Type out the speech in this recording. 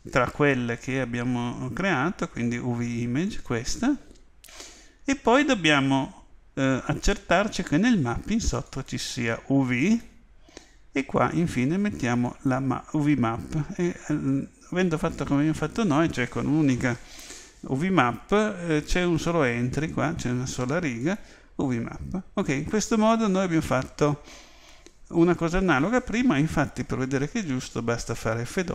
tra quelle che abbiamo creato, quindi UV image, questa, e poi dobbiamo accertarci che nel mapping sotto ci sia UV, e qua infine mettiamo la UV map, e avendo fatto come abbiamo fatto noi, cioè con un'unica UV map, c'è un solo entry qua, c'è una sola riga UV map. Ok, in questo modo noi abbiamo fatto una cosa analoga prima, infatti per vedere che è giusto basta fare F12